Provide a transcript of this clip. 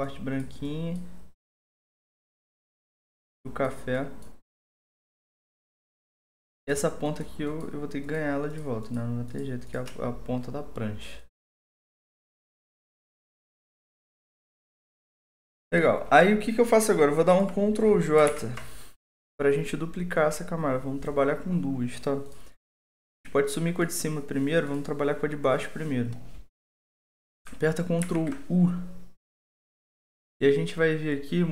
Parte branquinha. E o café. Essa ponta aqui eu vou ter que ganhar ela de volta, né? Não vai ter jeito, que é a ponta da prancha. Legal. Aí o que eu faço agora? Eu vou dar um Ctrl J pra gente duplicar essa camada. Vamos trabalhar com duas, tá? A gente pode sumir com a de cima primeiro, vamos trabalhar com a de baixo primeiro. Aperta Ctrl U. E a gente vai ver aqui